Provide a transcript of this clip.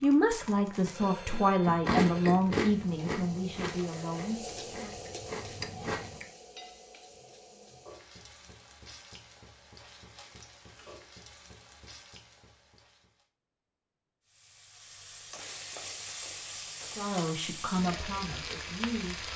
You must like the soft twilight and the long evenings when we shall be alone. Sorrow should come upon us if you